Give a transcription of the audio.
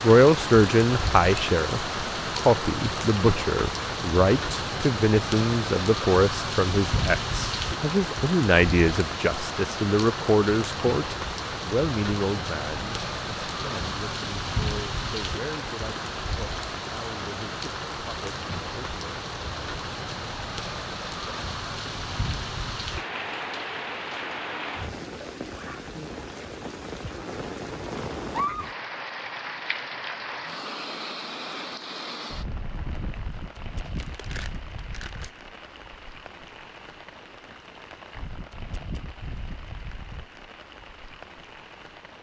Royal Sturgeon High Sheriff, Coffee the Butcher, right to venison of the forest from his ex, has his own ideas of justice in the recorder's court. Well-meaning old man.